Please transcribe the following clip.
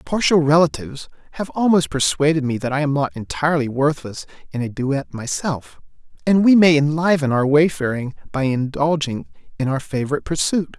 Partial relatives have almost persuaded me that I am not entirely worthless in a duet myself, and we may enliven our wayfaring by indulging in our favorite pursuit.